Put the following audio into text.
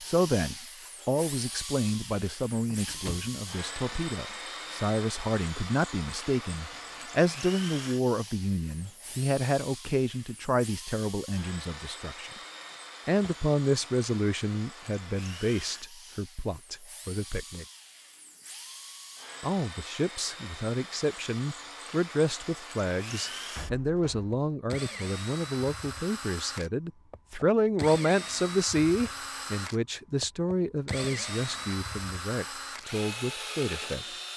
So then, all was explained by the submarine explosion of this torpedo. Cyrus Harding could not be mistaken, as during the War of the Union, he had had occasion to try these terrible engines of destruction. And upon this resolution had been based her plot for the picnic. All the ships, without exception, were dressed with flags, and there was a long article in one of the local papers headed, "Thrilling Romance of the Sea," in which the story of Ella's rescue from the wreck told with great effect.